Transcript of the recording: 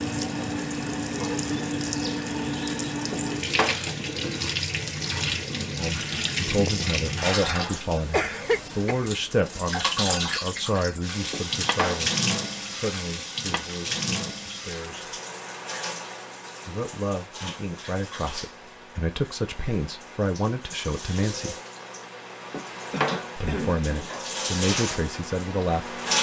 Told his mother all that had befallen him. The warrior's step on the stones outside reduced them to silence. Suddenly, his voice came up the stairs. "I wrote love in ink right across it, and I took such pains, for I wanted to show it to Nancy." But before a minute, then Major Tracy said with a laugh,